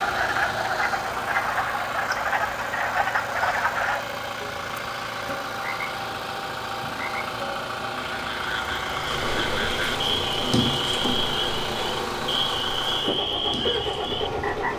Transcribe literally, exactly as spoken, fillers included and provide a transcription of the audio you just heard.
(no speech)